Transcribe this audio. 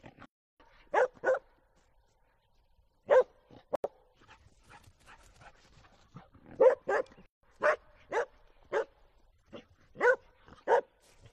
(no speech)